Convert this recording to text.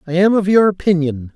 I am of your opinion.